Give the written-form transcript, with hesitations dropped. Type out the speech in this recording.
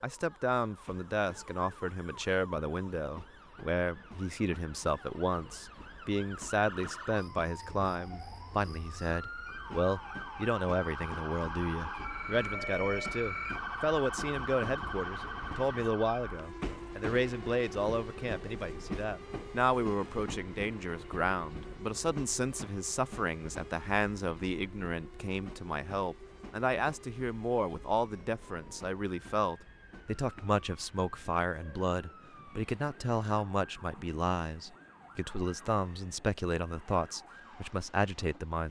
I stepped down from the desk and offered him a chair by the window, where he seated himself at once, being sadly spent by his climb. Finally he said, "Well, you don't know everything in the world, do you? Your regiment's got orders too. The fellow what seen him go to headquarters told me a little while ago. And they're raising blades all over camp, anybody can see that." Now we were approaching dangerous ground, but a sudden sense of his sufferings at the hands of the ignorant came to my help, and I asked to hear more with all the deference I really felt. They talked much of smoke, fire, and blood, but he could not tell how much might be lies. He could twiddle his thumbs and speculate on the thoughts which must agitate the mind